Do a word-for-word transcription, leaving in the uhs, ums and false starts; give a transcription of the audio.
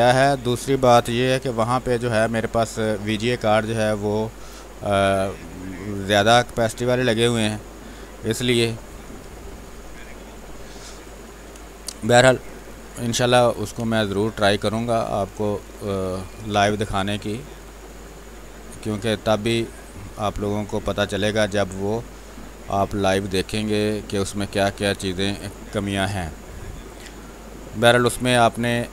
क्या है। दूसरी बात ये है कि वहाँ पे जो है मेरे पास वीजीए कार्ड जो है वो ज़्यादा कैपेसिटी वाले लगे हुए हैं, इसलिए बहरहाल इंशाल्लाह उसको मैं ज़रूर ट्राई करूँगा आपको लाइव दिखाने की, क्योंकि तब भी आप लोगों को पता चलेगा जब वो आप लाइव देखेंगे कि उसमें क्या क्या चीज़ें कमियां हैं। बहरहाल उसमें आपने